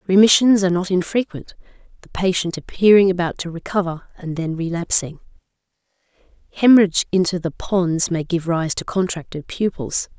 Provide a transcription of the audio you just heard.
Remissions are not infrequent, the patient appearing about to recover and then relapsing. Hemorrhage into the pons may give rise to contracted pupils.